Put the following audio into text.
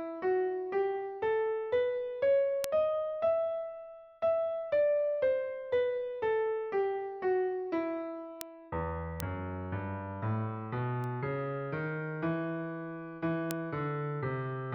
(no speech)